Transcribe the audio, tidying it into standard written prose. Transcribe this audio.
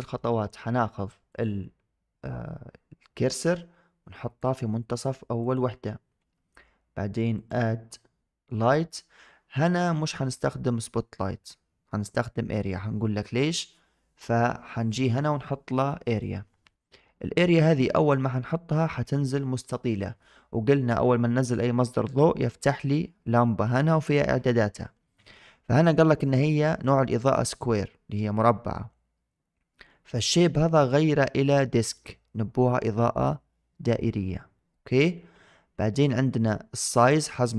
خطوات حناخذ الكيرسر ونحطها في منتصف أول وحدة، بعدين add light. هنا مش حنستخدم spotlight، حنستخدم area. حنقول لك ليش، فحنجي هنا ونحط له area. الاريا هذه أول ما حنحطها حتنزل مستطيلة، وقلنا أول ما ننزل أي مصدر ضوء يفتح لي لمبة هنا وفيها إعداداتها. فهنا قال لك إن هي نوع الإضاءة سكوير اللي هي مربعة، فالشيب هذا غيره إلى ديسك، نبوها إضاءة دائرية. أوكي، بعدين عندنا السايز، حجم